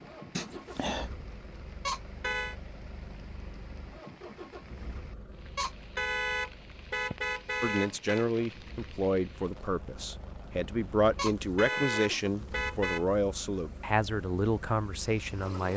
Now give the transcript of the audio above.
Ordnance generally employed for the purpose had to be brought into requisition for the royal salute. Hazard a little conversation on my